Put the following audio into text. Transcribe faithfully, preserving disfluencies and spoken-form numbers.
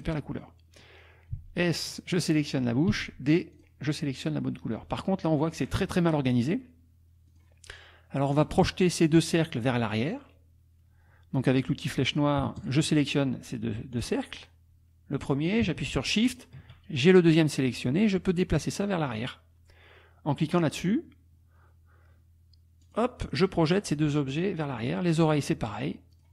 faire la couleur. S, je sélectionne la bouche. D, je sélectionne la bonne couleur. Par contre, là, on voit que c'est très très mal organisé. Alors, on va projeter ces deux cercles vers l'arrière. Donc, avec l'outil flèche noire, je sélectionne ces deux, deux cercles. Le premier, j'appuie sur Shift, j'ai le deuxième sélectionné, je peux déplacer ça vers l'arrière. En cliquant là-dessus, hop, je projette ces deux objets vers l'arrière. Les oreilles, c'est pareil.